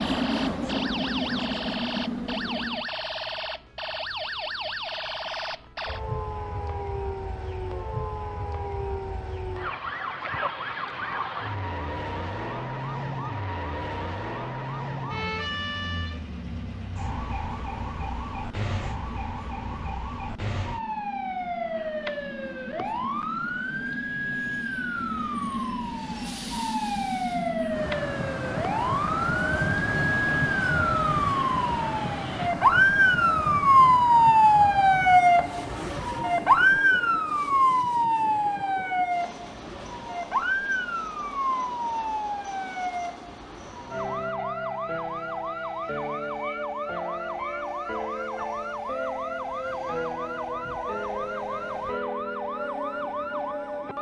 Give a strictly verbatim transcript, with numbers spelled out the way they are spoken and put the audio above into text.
(no speech)